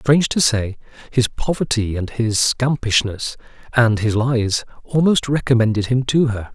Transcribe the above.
Strange to say, his poverty and his scampishness and his lies almost recommended him to her.